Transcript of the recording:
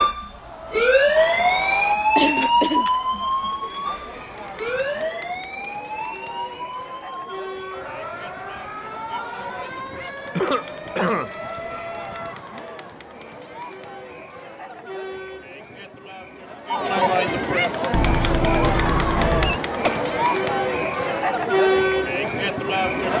(no speech)